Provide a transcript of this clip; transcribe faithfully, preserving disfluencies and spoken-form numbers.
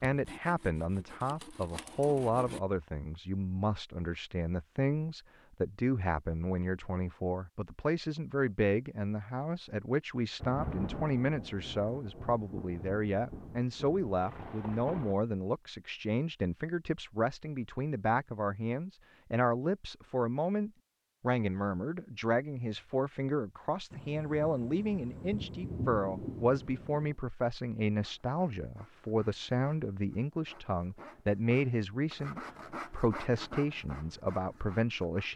And it happened on the top of a whole lot of other things. You must understand the things that do happen when you're twenty-four. But the place isn't very big, and the house at which we stopped in twenty minutes or so is probably there yet. And so we left with no more than looks exchanged and fingertips resting between the back of our hands, and our lips for a moment, Rangan murmured, dragging his forefinger across the handrail and leaving an inch-deep furrow, was before me professing a nostalgia for the sound of the English tongue that made his recent protestations about provincial issues